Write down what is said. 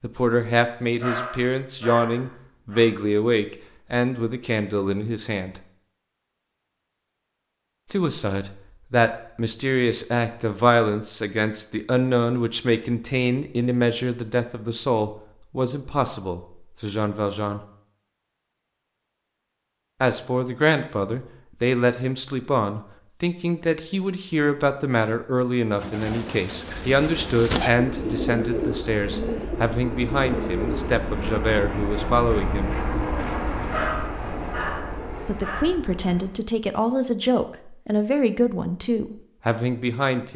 The porter half made his appearance, yawning, vaguely awake, and with a candle in his hand. Suicide, that mysterious act of violence against the unknown which may contain in a measure the death of the soul, was impossible to Jean Valjean. As for the grandfather, they let him sleep on, thinking that he would hear about the matter early enough in any case. He understood and descended the stairs, having behind him the step of Javert, who was following him. But the queen pretended to take it all as a joke, and a very good one, too. Having behind